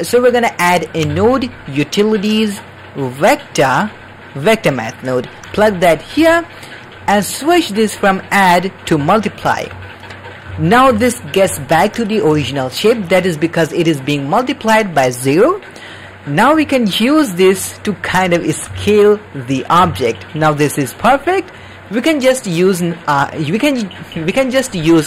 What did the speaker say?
So we're gonna add a node, utilities, vector math node, plug that here and switch this from add to multiply. Now this gets back to the original shape, that is because it is being multiplied by 0. Now we can use this to kind of scale the object. Now this is perfect. We can just use